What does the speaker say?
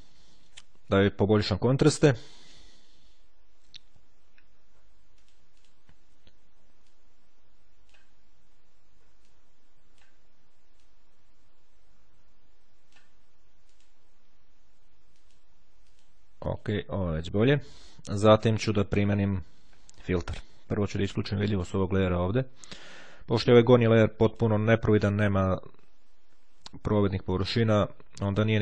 da poboljšam kontraste. Ok, ovo je već bolje. Zatim ću da primenim filter. Prvo ću da isključim vidljivost ovog layera ovdje. Pošto je ovaj gornji layer potpuno neprovidan, nema providnih površina, onda nije